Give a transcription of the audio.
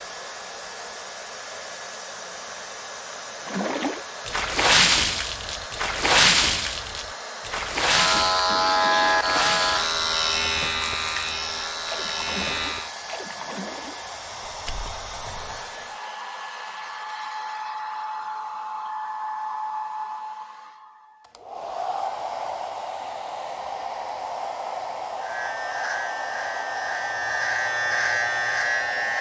(no speech)